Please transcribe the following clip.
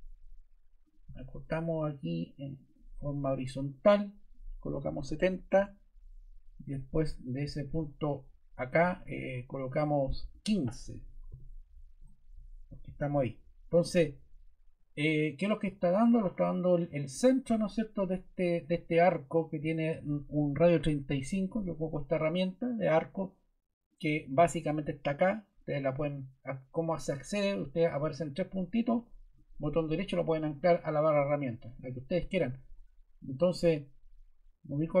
Acotamos aquí en forma horizontal, colocamos 70, después de ese punto acá colocamos 15, porque estamos ahí. Entonces, ¿qué es lo que está dando? Lo está dando el centro, ¿no es cierto?, de este arco que tiene un radio 35. Yo pongo esta herramienta de arco que básicamente está acá. Ustedes la pueden, ¿cómo se accede? Ustedes aparecen 3 puntitos, botón derecho, lo pueden anclar a la barra de herramientas, la que ustedes quieran. Entonces, me ubico